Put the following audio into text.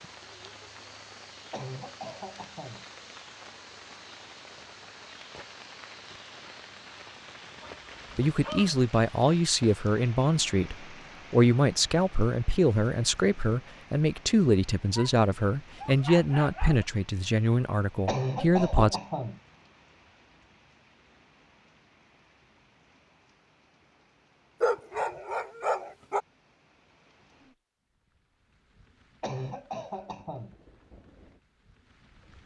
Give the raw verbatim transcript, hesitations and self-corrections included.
But you could easily buy all you see of her in Bond Street, or you might scalp her and peel her and scrape her and make two Lady Tippenses out of her, and yet not penetrate to the genuine article. Here are the pots.